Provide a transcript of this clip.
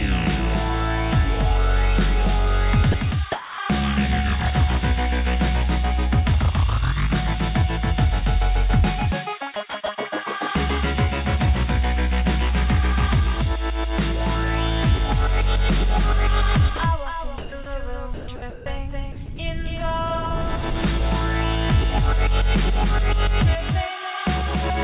(no speech)